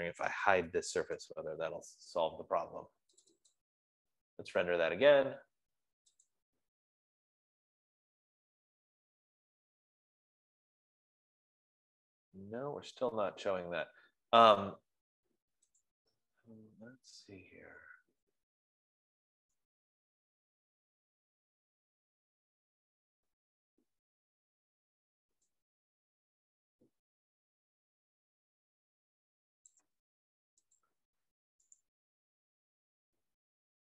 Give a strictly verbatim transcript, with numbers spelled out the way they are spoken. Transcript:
if I hide this surface, whether that'll solve the problem. Let's render that again. No, we're still not showing that. Um, let's see here.